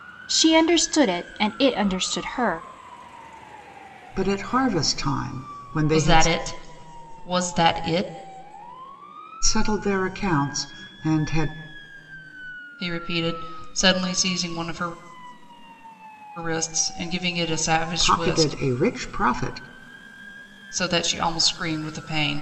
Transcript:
She understood it, and it understood her. But at harvest time, when they Was that it? Settled their accounts and had... He repeated, suddenly seizing one of her wrists and giving it a savage twist. Pocketed a rich profit. So that she almost screamed with the pain.